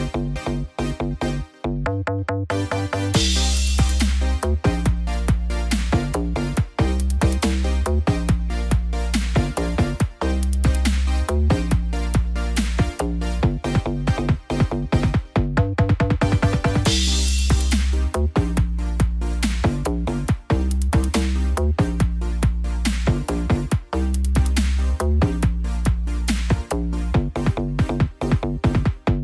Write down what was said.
(no speech)